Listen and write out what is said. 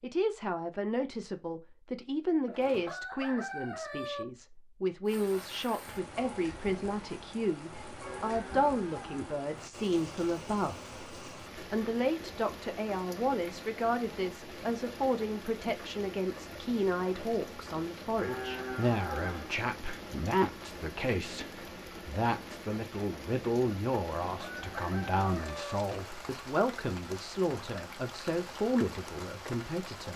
It is, however, noticeable that even the gayest Queensland species, with wings shot with every prismatic hue, are dull-looking birds seen from above, and the late Dr. A.R. Wallace regarded this as affording protection against keen-eyed hawks on the forage. There, old chap, that's the case. That's the little riddle you're asked to come down and solve. But welcome the slaughter of so formidable a competitor.